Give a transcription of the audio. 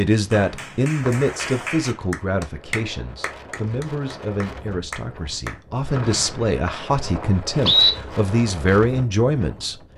It is that, in the midst of physical gratifications, the members of an aristocracy often display a haughty contempt of these very enjoyments,